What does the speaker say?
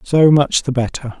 So much the better.